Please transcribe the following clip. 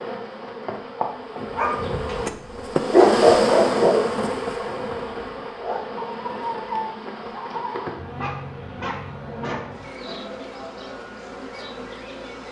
(no speech)